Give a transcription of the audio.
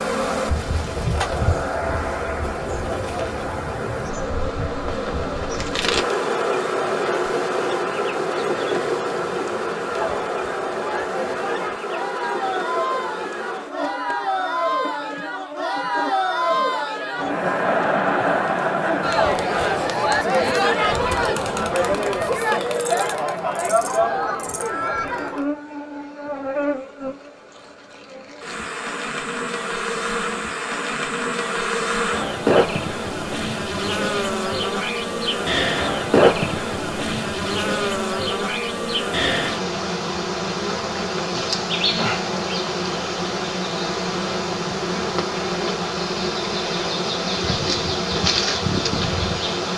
(no speech)